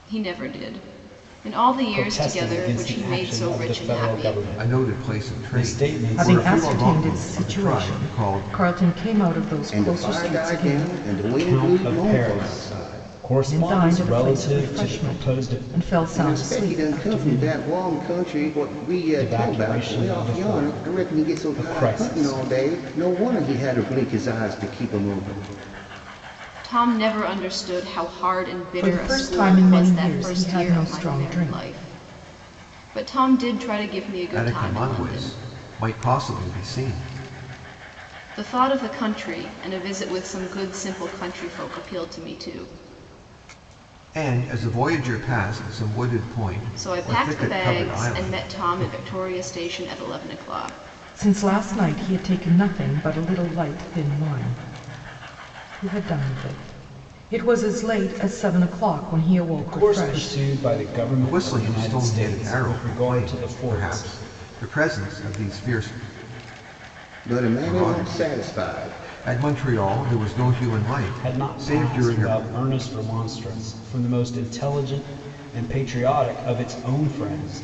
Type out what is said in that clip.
He never did. In all the years together, which he made so rich and happy. I noted place of trade. Having ascertained its situation, Carleton came out of those closer streets again, and dined at a place of refreshment, and fell sound asleep. That warm country, what we talk about, way off yonder. I reckon he gets so tired hunting all day. No wonder he had to blink his eyes to keep him open. Tom never understood how hard and bitter a school was that first year of my married life. But Tom did try to give me a good time in London. Might possibly be seen. The thought of the country and a visit with some good, simple country folk appealed to me too. And as the Voyager passed some wooded point, so I packed the bags and met Tom at Victoria Station at 11 o'clock. Since last night he had taken nothing but a little light, thin wine. He had done with it. It was as late as 7 o'clock when he awoke refreshed. Pursued by the government whistling of the United States with regard to the forts. The presence of these fierce but a man wasn't satisfied. At Montreal there was no human life, had not save during without earnest remonstrance from the most intelligent and patriotic of its own friends.